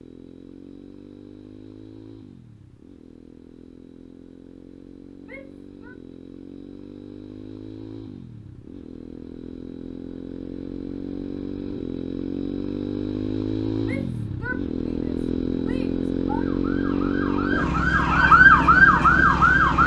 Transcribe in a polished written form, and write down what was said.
(no speech)